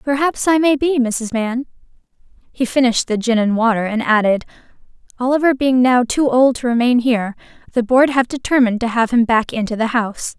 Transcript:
"Perhaps I may be, Mrs. Mann." He finished the gin and water and added, "Oliver being now too old to remain here, the board have determined to have him back into the house.